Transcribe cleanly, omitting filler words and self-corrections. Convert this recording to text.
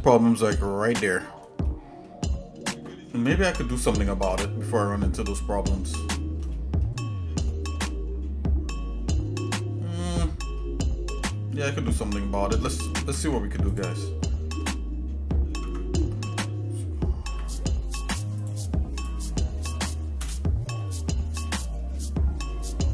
problems like right there. Maybe I could do something about it before I run into those problems. Yeah, I could do something about it. Let's see what we can do, guys.